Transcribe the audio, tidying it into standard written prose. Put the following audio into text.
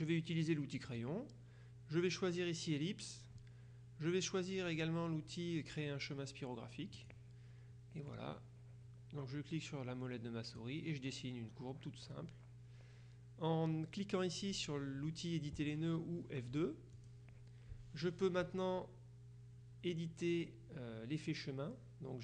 je vais utiliser l'outil crayon. Je vais choisir ici ellipse. Je vais choisir également l'outil créer un chemin spirographique. Et voilà. Donc je clique sur la molette de ma souris et je dessine une courbe toute simple. En cliquant ici sur l'outil éditer les nœuds ou F2, je peux maintenant éditer l'effet chemin. Donc